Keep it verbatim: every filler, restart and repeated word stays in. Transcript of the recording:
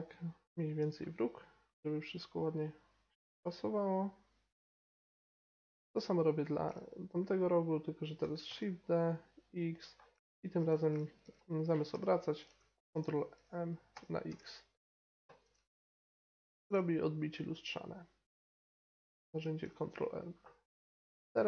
tak mniej więcej w róg, żeby wszystko ładnie pasowało. To samo robię dla tamtego rogu, tylko że teraz Shift D, X i tym razem zamiast obracać Ctrl M na X. Robi odbicie lustrzane. Narzędzie Ctrl L.